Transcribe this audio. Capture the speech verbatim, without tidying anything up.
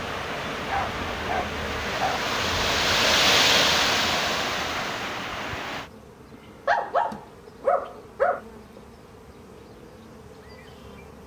(no speech)